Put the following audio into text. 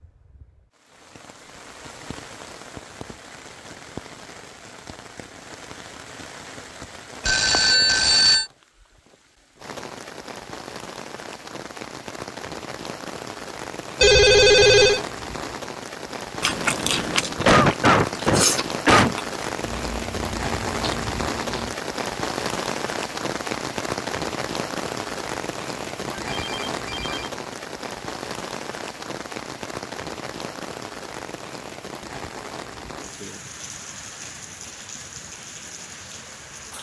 (no speech)